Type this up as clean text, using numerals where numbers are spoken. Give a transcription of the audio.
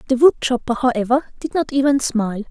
The woodchopper, however, did not even smile.